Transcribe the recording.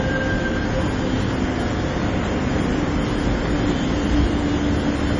(no speech)